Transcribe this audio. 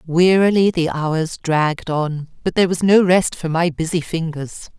Wearily the hours dragged on, but there was no rest for my busy fingers.